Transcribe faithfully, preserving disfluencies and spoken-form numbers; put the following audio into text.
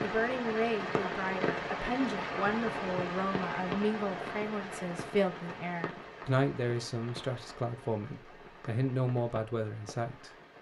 The burning rage grew brighter. A pungent, wonderful aroma of mingled fragrances filled the air. Tonight there is some stratus cloud forming. A hint no more bad weather in sight.